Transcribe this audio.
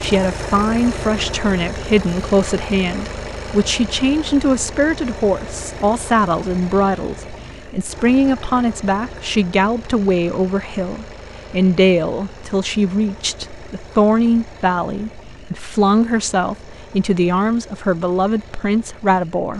She had a fine, fresh turnip hidden close at hand, which she changed into a spirited horse, all saddled and bridled, and springing upon its back, she galloped away over hill and dale till she reached the thorny valley, and flung herself into the arms of her beloved Prince Ratibor.